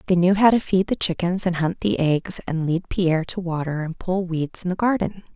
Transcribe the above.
They knew how to feed the chickens and hunt the eggs and lead Pierre to water and pull weeds in the garden.